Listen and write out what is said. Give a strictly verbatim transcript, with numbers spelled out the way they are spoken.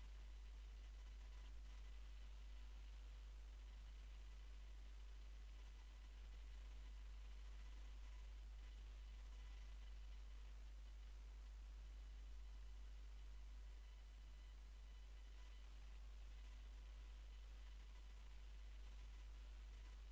(no speech)